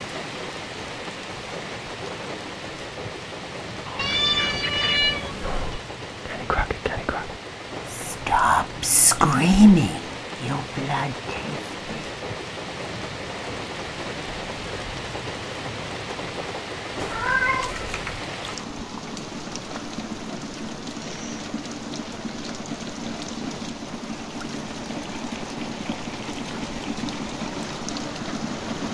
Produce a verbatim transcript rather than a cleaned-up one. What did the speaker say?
Kenny Crockett, Kenny Crockett. Stop screaming. Your blood tastes it.